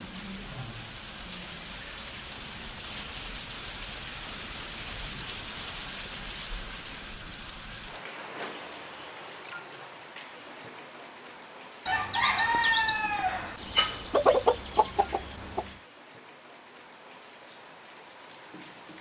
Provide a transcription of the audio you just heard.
(no speech)